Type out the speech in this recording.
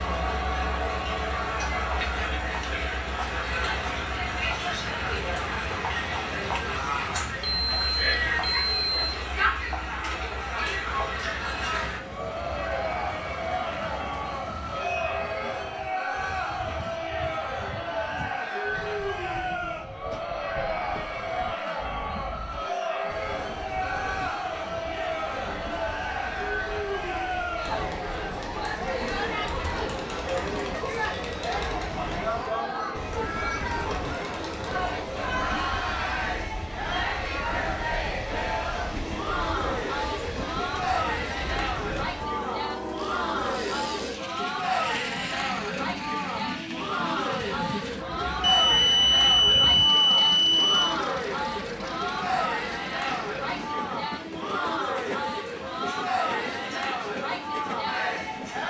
(no speech)